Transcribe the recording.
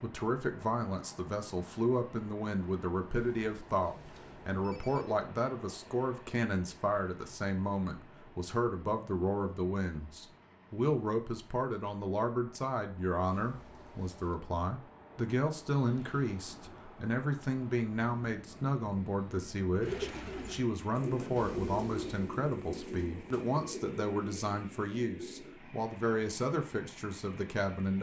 With terrific violence the vessel flew up in the wind with the rapidity of thought, and a report like that of a score of cannons fired at the same moment was heard above the roar of the winds. "Wheel rope has parted on the larboard side, your honor," was the reply. The gale still increased, and everything being now made snug on board the Sea Witch, she was run before it with almost incredible speed. At once that they were designed for use, while the various other fixtures of the cabin and